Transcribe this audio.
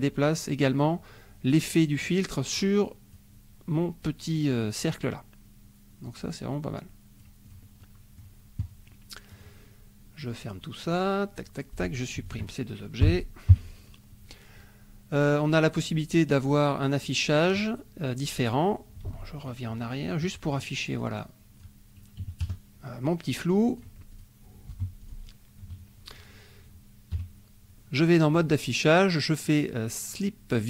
déplace également l'effet du filtre sur mon petit cercle là. Donc ça c'est vraiment pas mal. Je ferme tout ça, tac tac tac, je supprime ces deux objets. On a la possibilité d'avoir un affichage différent. Je reviens en arrière juste pour afficher voilà mon petit flou. Je vais dans mode d'affichage, je fais slip